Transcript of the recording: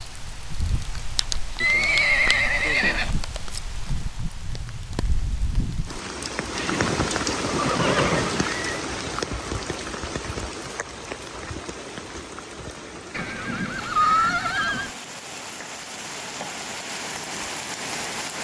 (no speech)